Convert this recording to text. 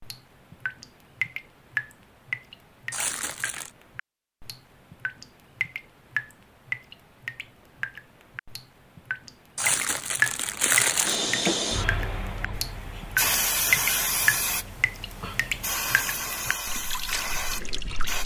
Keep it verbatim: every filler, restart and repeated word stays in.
(no speech)